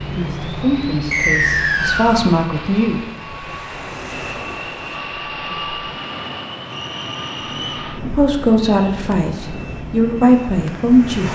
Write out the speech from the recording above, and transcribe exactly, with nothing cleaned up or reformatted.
Mister Pumpkin's case was far as Margaret knew. Postcode Charlotte five. You will arrive by, won't you?